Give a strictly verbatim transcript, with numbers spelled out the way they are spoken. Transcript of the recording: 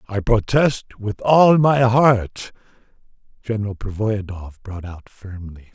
I protest with all my heart," General Pervoyedov brought out firmly.